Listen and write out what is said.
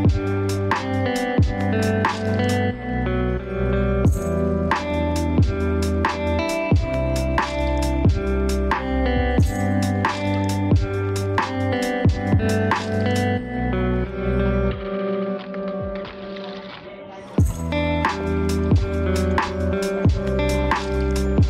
(no speech)